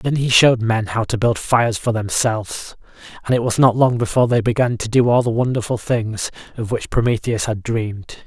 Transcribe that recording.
Then he showed men how to build fires for themselves, and it was not long before they began to do all the wonderful things of which Prometheus had dreamed.